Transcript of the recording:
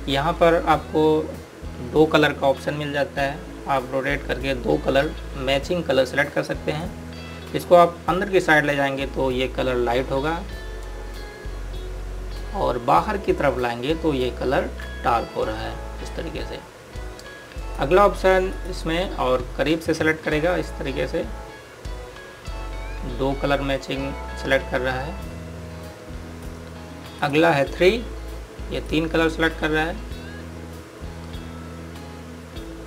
यहाँ पर आपको 2 कलर का ऑप्शन मिल जाता है। आप रोटेट करके 2 कलर मैचिंग कलर सेलेक्ट कर सकते हैं। इसको आप अंदर की साइड ले जाएंगे तो ये कलर लाइट होगा और बाहर की तरफ लाएंगे तो ये कलर डार्क हो रहा है इस तरीके से। अगला ऑप्शन इसमें और करीब से सेलेक्ट करेगा, इस तरीके से 2 कलर मैचिंग सेलेक्ट कर रहा है। अगला है 3, ये 3 कलर सेलेक्ट कर रहा है।